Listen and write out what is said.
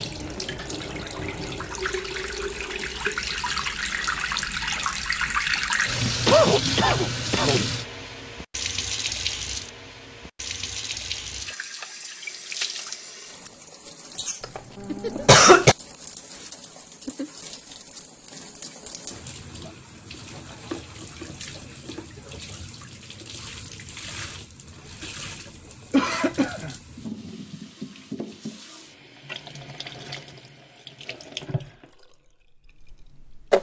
(no speech)